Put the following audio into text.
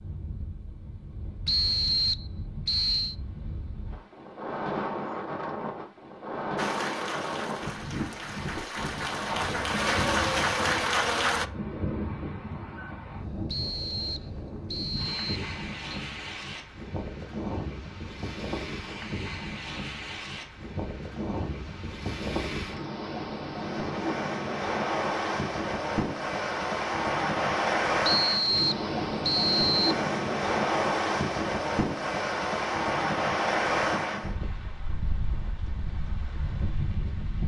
(no speech)